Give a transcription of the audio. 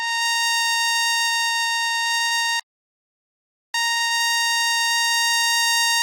(no speech)